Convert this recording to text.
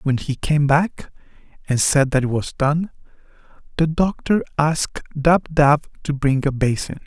When he came back and said that it was done, the doctor asked Dab-Dab to bring a basin.